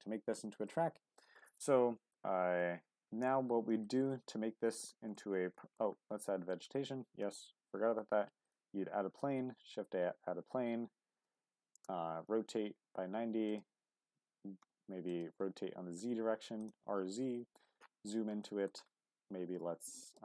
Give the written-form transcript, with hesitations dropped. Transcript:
to make this into a track. So now what we do to make this into a, oh, let's add vegetation. Yes, forgot about that. You'd add a plane, Shift A, add a plane, rotate by 90, maybe rotate on the Z direction, RZ, zoom into it, maybe let's